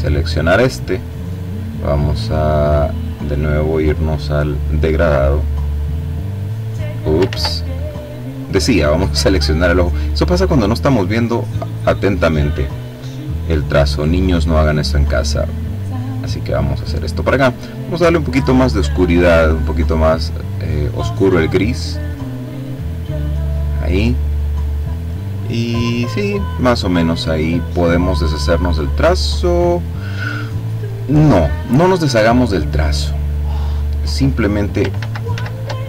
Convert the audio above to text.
seleccionar este, vamos a de nuevo irnos al degradado. Decía, vamos a seleccionar el ojo. Eso pasa cuando no estamos viendo atentamente el trazo. Niños, no hagan esto en casa. Así que vamos a hacer esto para acá. Vamos a darle un poquito más de oscuridad, un poquito más oscuro el gris. Ahí. Y sí, más o menos ahí podemos deshacernos del trazo. No nos deshagamos del trazo. Simplemente